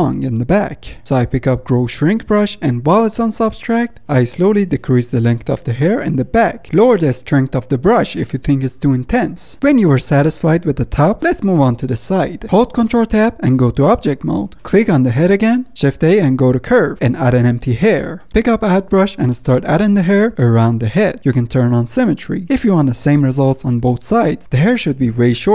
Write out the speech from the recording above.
in the back. So I pick up Grow Shrink Brush, and while it's on subtract, I slowly decrease the length of the hair in the back. Lower the strength of the brush if you think it's too intense. When you are satisfied with the top, let's move on to the side. Hold Ctrl Tab and go to object mode. Click on the head again, Shift A and go to curve and add an empty hair. Pick up Add Brush and start adding the hair around the head. You can turn on symmetry. If you want the same results on both sides, the hair should be way shorter.